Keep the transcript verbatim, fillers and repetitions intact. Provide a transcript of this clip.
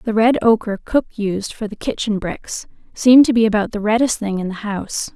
The red ochre Cook used for the kitchen bricks seemed to be about the reddest thing in the house.